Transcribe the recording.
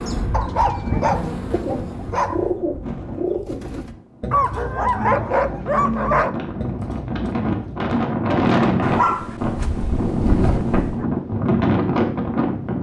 (no speech)